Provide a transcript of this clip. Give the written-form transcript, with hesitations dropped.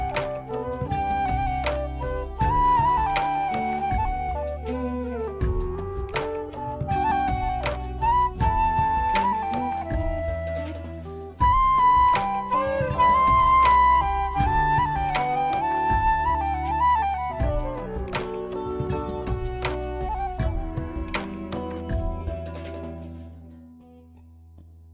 (no speech)